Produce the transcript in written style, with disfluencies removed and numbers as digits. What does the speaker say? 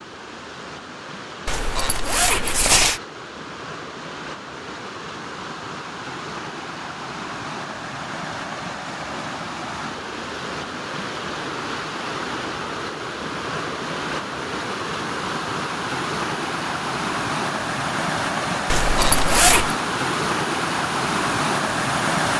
(no speech)